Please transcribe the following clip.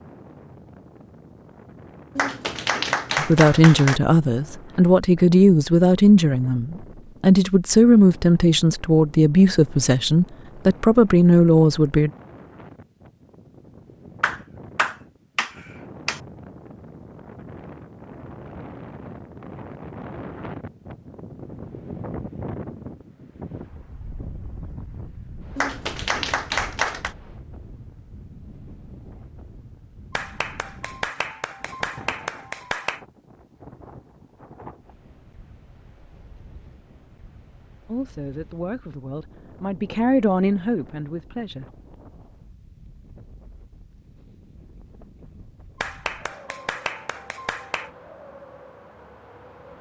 without injury to others, and what he could use without injuring them. And it would so remove temptations toward the abuse of possession that probably no laws would be also that the work of the world might be carried on in hope and with pleasure.